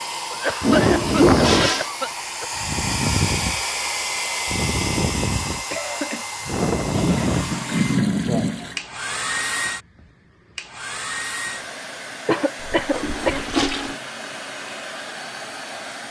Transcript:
(no speech)